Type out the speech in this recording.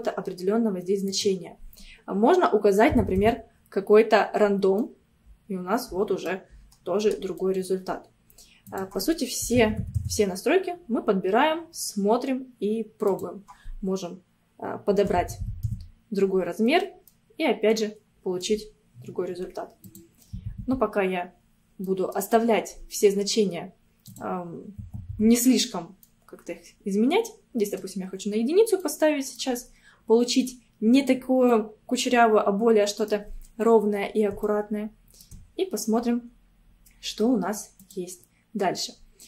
определенного здесь значения. Можно указать, например, какой-то рандом, и у нас вот уже тоже другой результат. По сути, все настройки мы подбираем, смотрим и пробуем. Можем подобрать другой размер и опять же получить другой результат. Но пока я буду оставлять все значения, не слишком как-то их изменять. Здесь, допустим, я хочу на единицу поставить сейчас, получить не такое кучерявое, а более что-то ровное и аккуратное. И посмотрим, что у нас есть дальше.